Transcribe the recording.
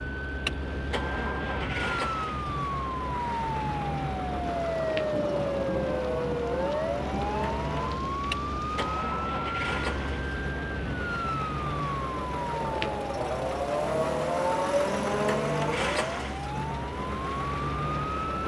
(no speech)